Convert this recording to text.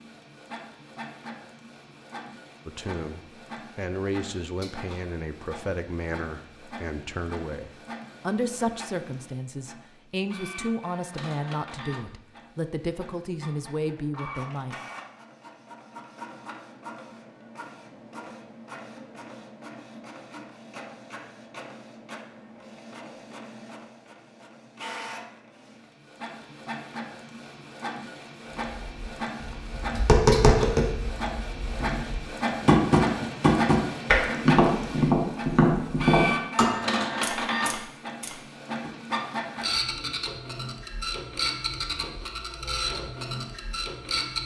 the tomb, and raised his limp hand in a prophetic manner and turned away. Under such circumstances, Ames was too honest a man not to do it, let the difficulties in his way be what they might.